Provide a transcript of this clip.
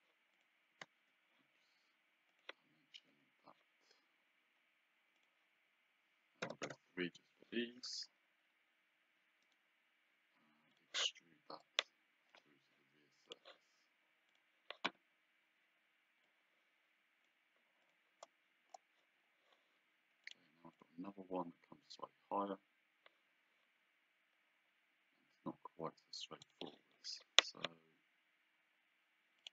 3 just for these. Extrude that through to the rear surface. Okay, now I've got another one that comes slightly higher. It's not quite so straightforward. So